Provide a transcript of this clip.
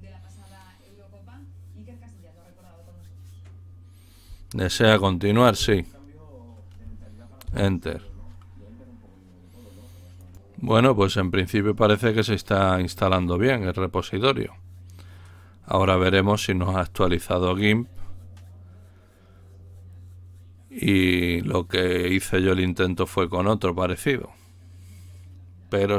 de la pasada Eurocopa. Iker Casillas lo ha recordado con nosotros. ¿Desea continuar? Sí. Enter. Bueno, pues en principio parece que se está instalando bien el repositorio. Ahora veremos si nos ha actualizado GIMP. Y lo que hice yo el intento fue con otro parecido. Pero